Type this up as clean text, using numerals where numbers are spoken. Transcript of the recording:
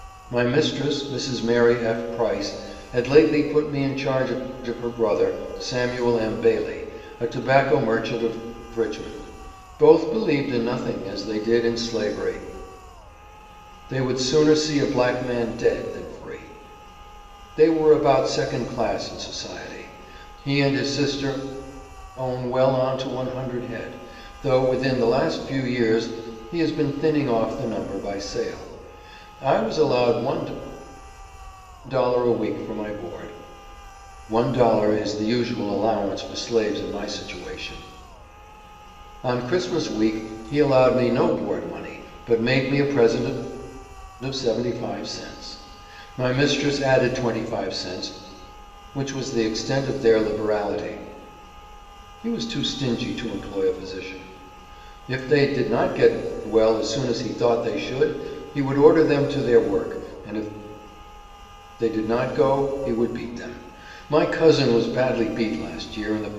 My mistress, Mrs. Mary F. Price, had lately put me in charge of her brother, Samuel M. Bailey, a tobacco merchant of Richmond. Both believed in nothing as they did in slavery. They would sooner see a black man dead than free. They were about second class in society. He and his sister own well on to 100 head, though within the last few years he has been thinning off the number by sale. I was allowed $1 a week for my board. $1 is the usual allowance for slaves in my situation. On Christmas week, he allowed me no board money, but made me a present of 75 cents. My mistress added 25 cents, which was the extent of their liberality. He was too stingy to employ a physician. If they did not get well as soon as he thought they should, he would order them to their work, and if they did not go, he would beat them. My cousin was badly beat last year in the